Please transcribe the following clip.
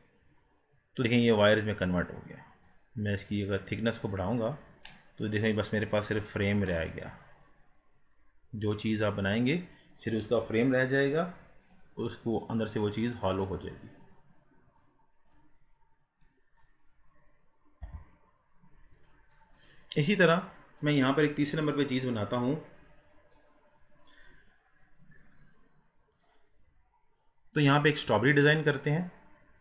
तो देखें ये वायर्स में कन्वर्ट हो गया। मैं इसकी अगर थिकनेस को बढ़ाऊंगा तो देखें बस मेरे पास सिर्फ फ्रेम रह गया। जो चीज़ आप बनाएंगे सिर्फ उसका फ्रेम रह जाएगा, उसको अंदर से वो चीज़ हॉलो हो जाएगी। इसी तरह मैं यहाँ पर एक तीसरे नंबर पे चीज़ बनाता हूँ। तो यहाँ पे एक स्ट्रॉबेरी डिज़ाइन करते हैं।